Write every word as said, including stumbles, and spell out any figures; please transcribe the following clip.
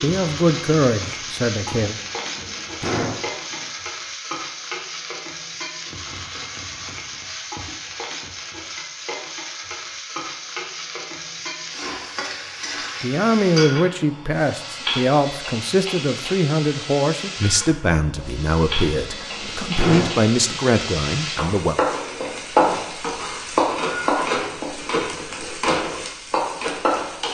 "Be of good courage," said the king. The army with which he passed the Alps consisted of three hundred horses. Mister Bounderby now appeared, accompanied by Mister Gradgrind and the Whelp.